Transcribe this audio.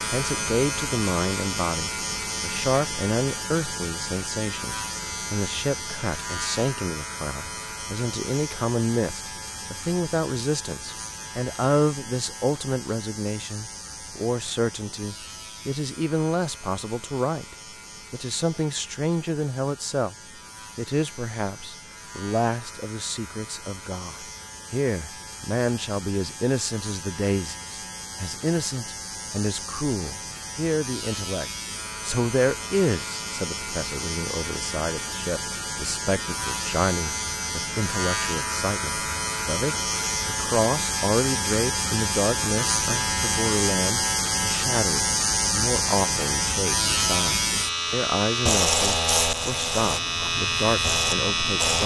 Hence it gave to the mind and body a sharp and unearthly sensation, and the ship cut and sank into the cloud, as into any common mist, a thing without resistance. And of this ultimate resignation, or certainty, it is even less possible to write. It is something stranger than hell itself. It is perhaps the last of the secrets of God. Here, man shall be as innocent as the daisies, as innocent and as cruel. Here the intellect. So there is, said the professor, leaning over the side of the ship, the spectacles shining with intellectual excitement. Above it, the cross already draped in the dark mists of the borderland, the shadows more awful in shape and size. Their eyes and nostrils were stopped with dark and opaque